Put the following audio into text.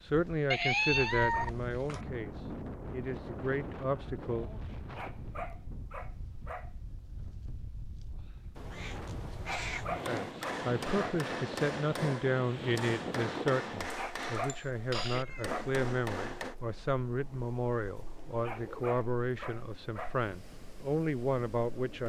Certainly I consider that in my own case. It is a great obstacle I purpose to set nothing down in it as certain, of which I have not a clear memory, or some written memorial, or the corroboration of some friend. Only one about which I